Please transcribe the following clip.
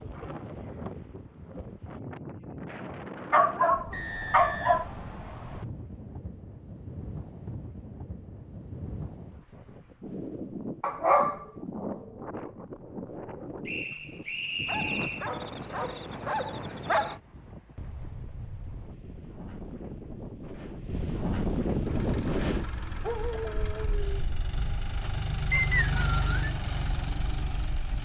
(no speech)